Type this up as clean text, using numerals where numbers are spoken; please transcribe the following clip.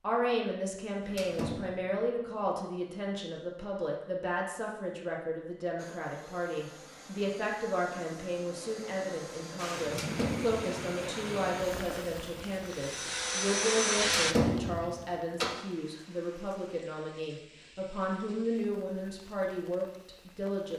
Our aim in this campaign was primarily to call to the attention of the public the bad suffrage record of the Democratic Party. The effect of our campaign was soon evident in Congress, focused on the two rival presidential candidates, Woodrow Wilson and Charles Evans Hughes, the Republican nominee, upon whom the New Women's Party worked diligently